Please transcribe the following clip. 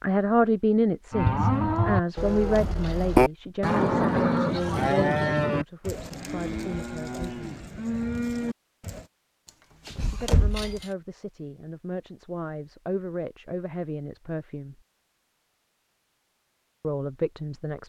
I had hardly been in it since, as, when we read to my lady, she generally sat next to all the doors, out of which the private inner opened. She said it reminded her of the city and of merchants' wives, over-rich, over-heavy in its perfume. Roll of victims the next